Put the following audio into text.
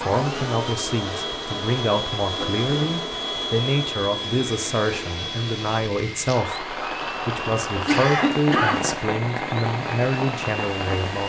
form cannot proceed to bring out more clearly the nature of this assertion and denial itself, which was referred to and explained in a merely general way above.